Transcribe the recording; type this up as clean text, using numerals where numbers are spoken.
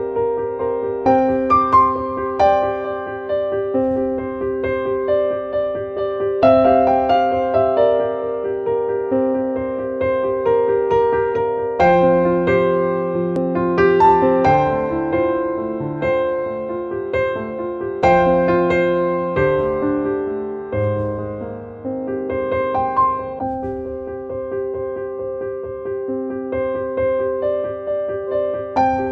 (no speech)